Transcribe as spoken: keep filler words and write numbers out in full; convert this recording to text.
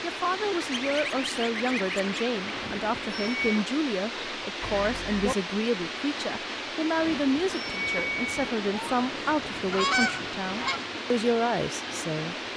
Your father was a year or so younger than Jane, and after him came Julia, a coarse and disagreeable creature who married a music teacher and settled in some out-of-the-way country town. Close your eyes, sir.